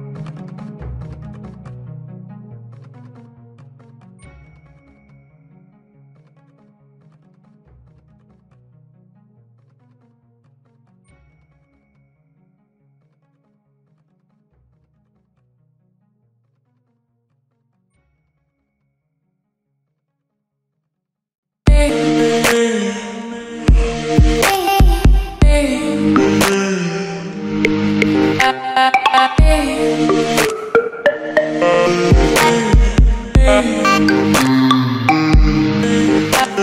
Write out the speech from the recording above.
(no speech)